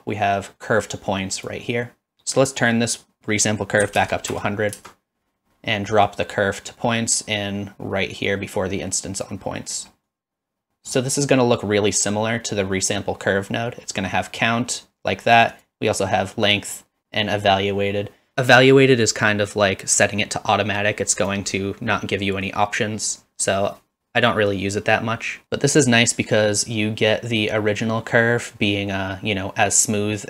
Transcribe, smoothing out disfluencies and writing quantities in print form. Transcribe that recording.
we have curve to points right here. So let's turn this resample curve back up to 100 and drop the curve to points in right here before the instance on points. So this is going to look really similar to the resample curve node. It's going to have count like that. We also have length and evaluated. Evaluated is kind of like setting it to automatic. It's going to not give you any options. So I don't really use it that much, but this is nice because you get the original curve being, you know, as smooth